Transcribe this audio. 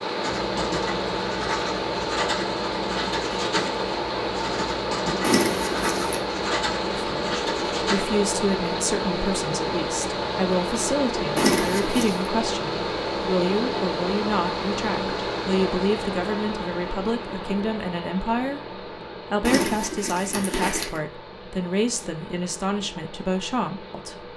Refuse to admit certain persons at least. I will facilitate it by repeating the question. Will you, or will you not, retract? Will you believe the government of a republic, a kingdom, and an empire? Albert cast his eyes on the passport, then raised them in astonishment to Beauchamp.